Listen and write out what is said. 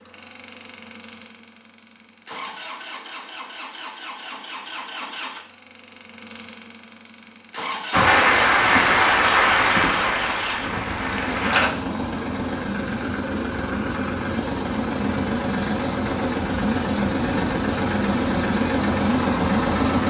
(no speech)